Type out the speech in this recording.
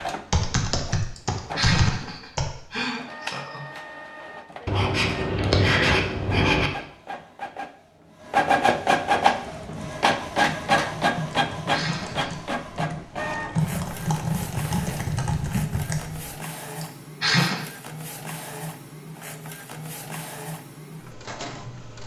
(no speech)